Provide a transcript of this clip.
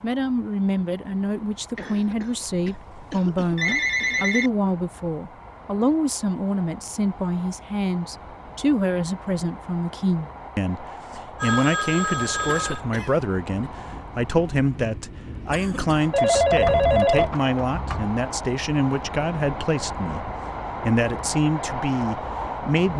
Madame remembered a note which the Queen had received from Beaumont a little while before, along with some ornaments sent by his hands to her as a present from the King. And when I came to discourse with my brother again, I told him that I inclined to stay and take my lot in that station in which God had placed me, and that it seemed to be made